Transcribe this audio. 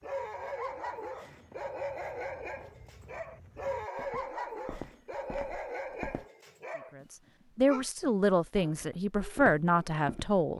There were still little things that he preferred not to have told.